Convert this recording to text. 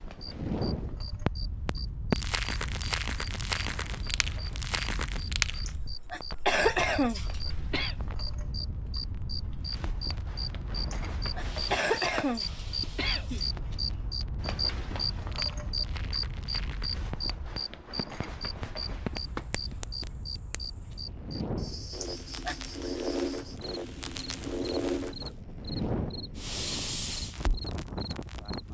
(no speech)